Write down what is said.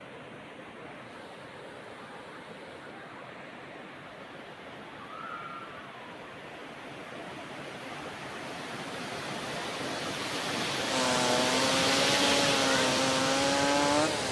(no speech)